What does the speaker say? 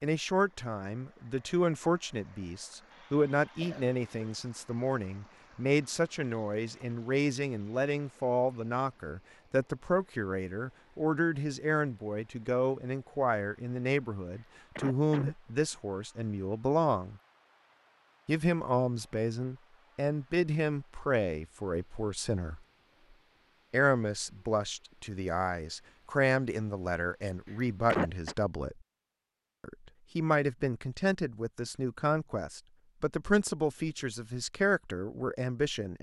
In a short time, the two unfortunate beasts, who had not eaten anything since the morning, made such a noise in raising and letting fall the knocker that the procurator ordered his errand boy to go and inquire in the neighborhood to whom this horse and mule belong. Give him alms, Bazin, and bid him pray for a poor sinner. Aramis blushed to the eyes, crammed in the letter, and rebuttoned his doublet. He might have been contented with this new conquest, but the principal features of his character were ambition